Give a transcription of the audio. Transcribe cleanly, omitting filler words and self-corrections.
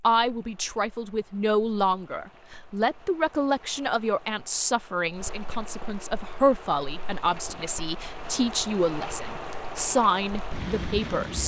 I will be trifled with no longer. Let the recollection of your aunt's sufferings in consequence of her folly and obstinacy teach you a lesson. Sign the papers."